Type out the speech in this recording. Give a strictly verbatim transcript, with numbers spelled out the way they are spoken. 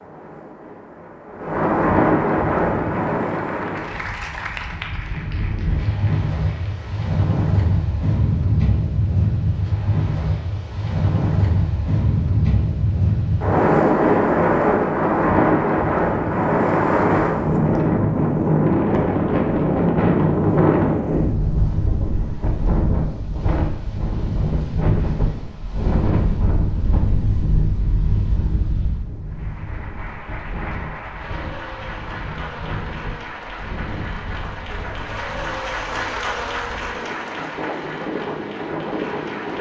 (no speech)